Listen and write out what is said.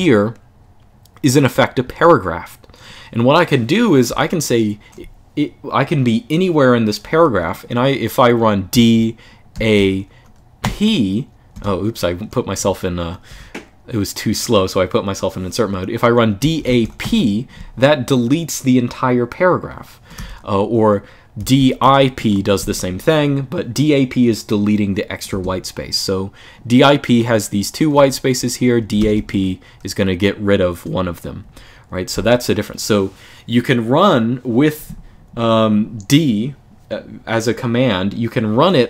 here is in effect a paragraph. And what I can do is I can say I can be anywhere in this paragraph, and if I run DAP, oh oops, I put myself in it was too slow, so I put myself in insert mode. If I run DAP, that deletes the entire paragraph. Or DIP does the same thing, but DAP is deleting the extra white space. So DIP has these 2 white spaces here. DAP is going to get rid of one of them, right? So that's the difference. So you can run with D as a command. You can run it